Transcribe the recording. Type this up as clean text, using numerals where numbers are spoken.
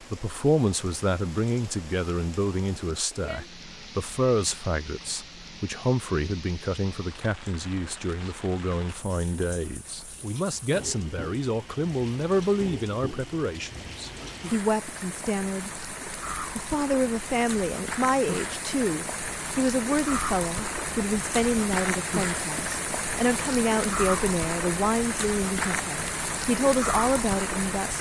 The performance was that of bringing together and building into a stack the furze faggots, which Humphrey had been cutting for the captain's use during the foregoing fine days. "We must get some berries, or Clem will never believe in our preparations." He wept and stammered. "The father of a family, and at my age, too. He was a worthy fellow who had been spending the night at a friend's house, and on coming out into the open air, the wine flew into his head. He told us all about it, and we got